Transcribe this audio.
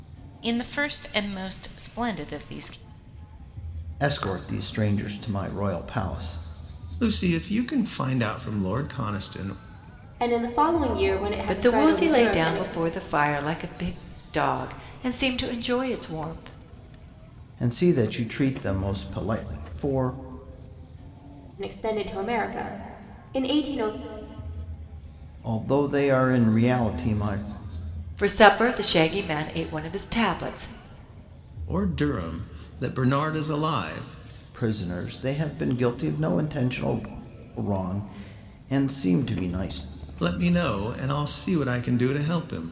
In the first and most splendid of these cases, escort these strangers to my royal palace. Lucy, if you can find out from Lord Coniston. And in the following year, when it had But the Wolsey lay down before the fire like a big dog, and seemed to enjoy its warmth. And see that you treat them most politely, for... and extended to America. In 1803... although they are in reality my... For supper, the Shaggy Man ate one of his tablets. Or Durham, that Bernard is alive. Prisoners, they have been guilty of no intentional wrong, and seem to be nice. Let me know, and I'll see what I can do to help him.